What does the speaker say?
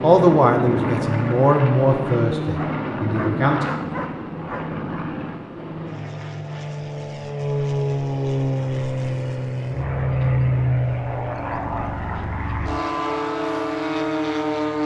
All the while he was getting more and more thirsty, and he began to